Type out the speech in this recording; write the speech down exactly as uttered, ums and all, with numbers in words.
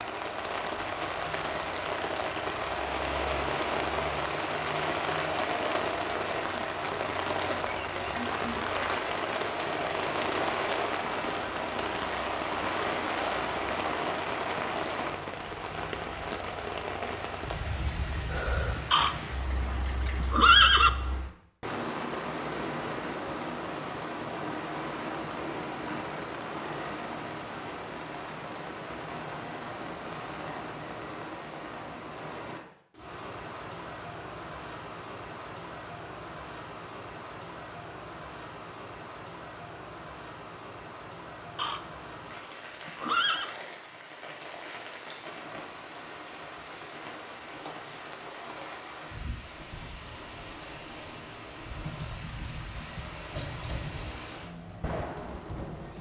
(no speech)